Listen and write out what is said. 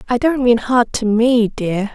I don't mean hard to me, dear.